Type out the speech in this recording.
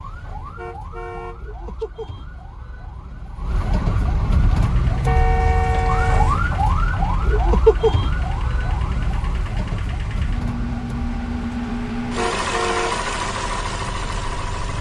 (no speech)